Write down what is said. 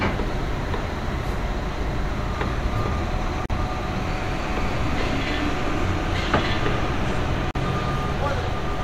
(no speech)